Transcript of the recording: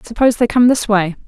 Suppose they come this way.